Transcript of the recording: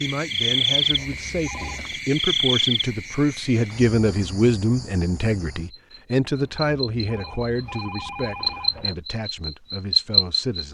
He might then hazard with safety, in proportion to the proofs he had given of his wisdom and integrity, and to the title he had acquired to the respect and attachment of his fellow citizens.